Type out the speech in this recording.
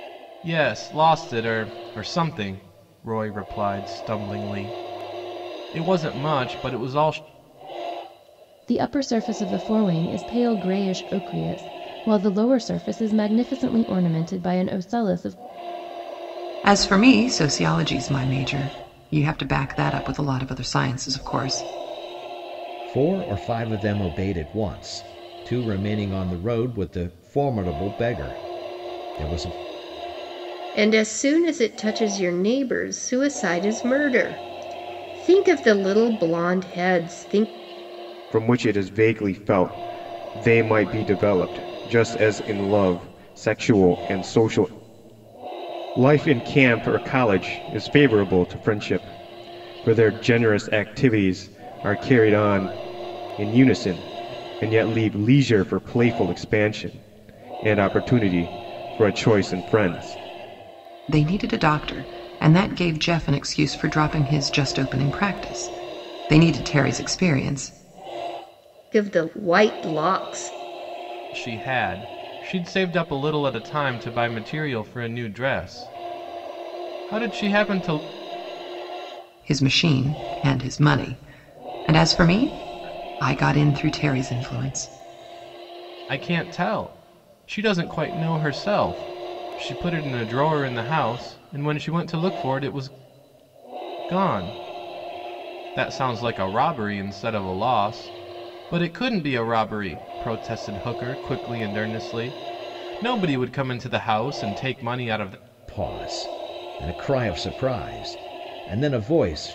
"Yes, lost it or something," Roy replied stumblingly. "It wasn't much, but it was all..." The upper surface of the forewing is pale grayish ochreous, while the lower surface is magnificently ornamented by an ocellus of... As for me, sociology's my major. You have to back that up with a lot of other sciences, of course. 4 or 5 of them obeyed at once, 2 remaining on the road with the formidable beggar. There was a... And as soon as it touches your neighbors, suicide is murder. Think of the little blonde heads, from which it is vaguely felt they might be developed, just as in love, sexual, and social. Life in camp or college is favorable to friendship, for their generous activities are carried on in unison, and yet leave leisure for playful expansion and opportunity for a choice in friends. They needed a doctor, and that gave Jeff an excuse for dropping his just opening practice. They needed Terry's experience. Of the white locks she had. She'd saved up a little at a time to buy material for a new dress. How did she happen to... His machine and his money. And as for me, I got in through Terry's influence. I can't tell. She doesn't quite know herself. She put it in a drawer in the house, and when she went to look for it, it was gone. That sounds like a robbery instead of a loss. But it couldn't be a robbery, protested Hooker quickly and earnestly. Nobody would come into the house and take money out of the... Pause, and a cry of surprise, and then a voice